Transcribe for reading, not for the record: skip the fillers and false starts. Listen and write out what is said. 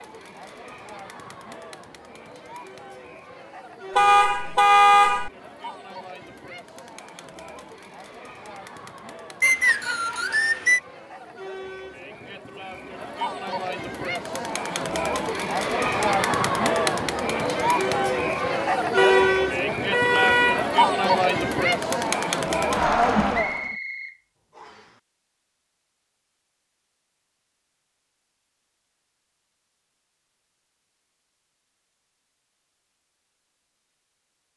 (no speech)